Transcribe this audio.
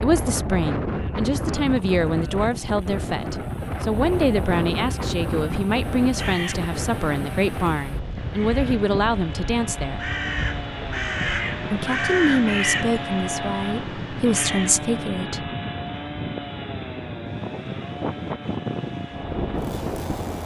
It was the spring, and just the time of year when the dwarves held their fete. So one day the brownie asked Jago if he might bring his friends to have supper in the great barn, and whether he would allow them to dance there. When Captain Nemo spoke in this way, he was transfigured.